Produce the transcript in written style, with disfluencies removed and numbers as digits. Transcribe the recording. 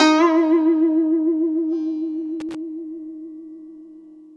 (no speech)